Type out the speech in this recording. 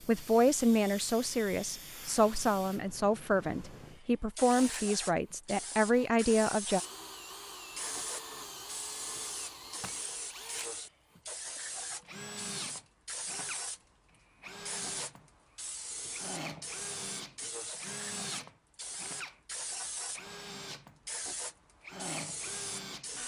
With voice and manner so serious, so solemn, and so fervent, he performed these rites that every idea of justice